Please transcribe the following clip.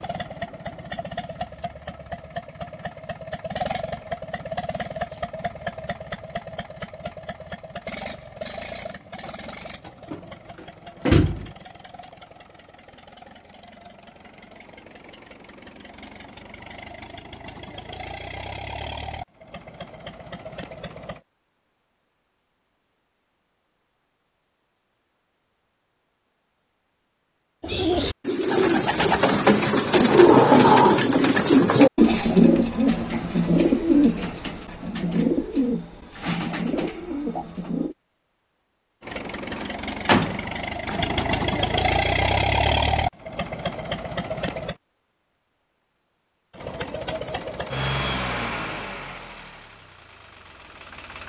(no speech)